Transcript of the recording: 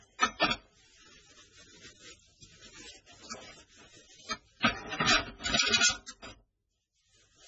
(no speech)